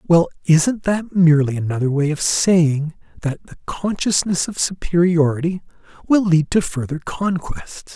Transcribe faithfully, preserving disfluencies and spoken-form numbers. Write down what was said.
Well, isn't that merely another way of saying that the consciousness of superiority will lead to further conquests?